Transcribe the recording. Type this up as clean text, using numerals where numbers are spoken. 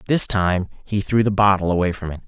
This time, he threw the bottle away from it.